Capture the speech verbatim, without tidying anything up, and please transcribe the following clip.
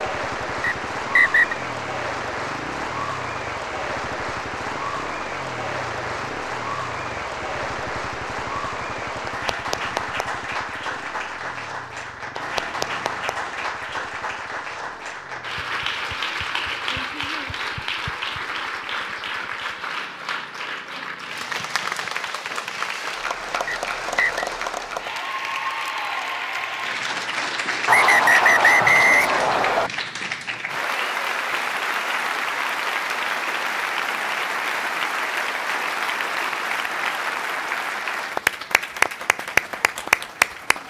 (no speech)